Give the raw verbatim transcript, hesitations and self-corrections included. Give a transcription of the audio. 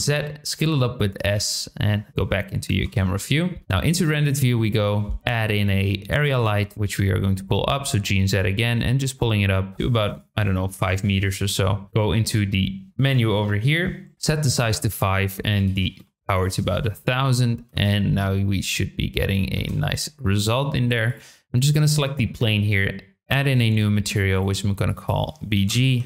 Z, scale it up with S, and go back into your camera view. Now into rendered view, we go add in a area light, which we are going to pull up. So G and Z again, and just pulling it up to about, I don't know, five meters or so. Go into the menu over here, set the size to five and the power to about a thousand. And now we should be getting a nice result in there. I'm just going to select the plane here, add in a new material, which I'm going to call B G.